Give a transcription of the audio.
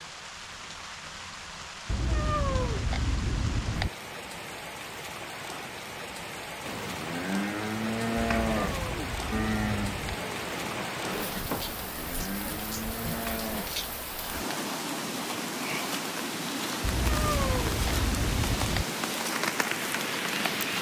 (no speech)